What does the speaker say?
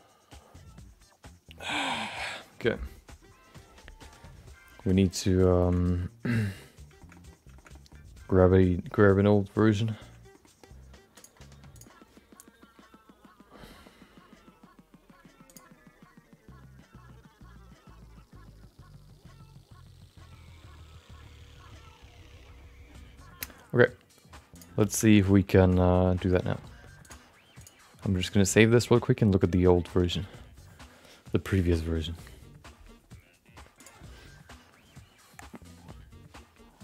Good. We need to grab an old version. Okay, let's see if we can do that now. I'm just gonna save this real quick and look at the old version, the previous version.